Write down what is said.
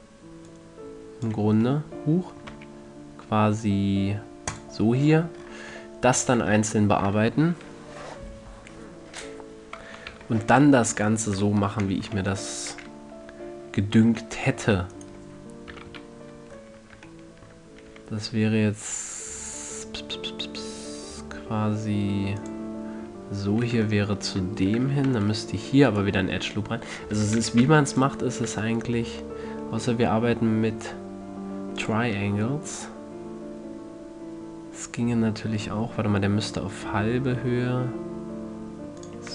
Im Grunde, quasi so hier. Das dann einzeln bearbeiten. Und dann das Ganze so machen, wie ich mir das gedünkt hätte. Das wäre jetzt quasi so, hier wäre zu dem hin, dann müsste ich hier aber wieder ein Edge Loop rein. Also es ist, wie man es macht, ist es eigentlich, außer wir arbeiten mit Triangles. Das ginge natürlich auch, warte mal, der müsste auf halbe Höhe